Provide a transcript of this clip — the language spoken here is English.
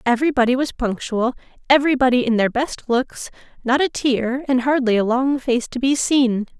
Everybody was punctual, everybody in their best looks, not a tear and hardly a long face to be seen.